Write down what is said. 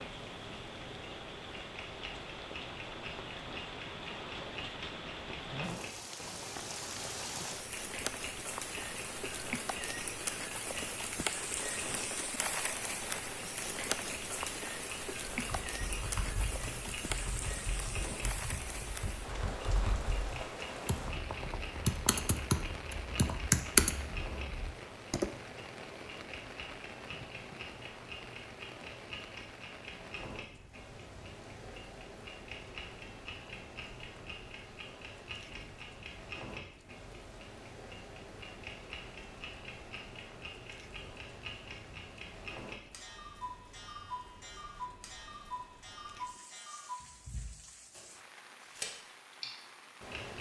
(no speech)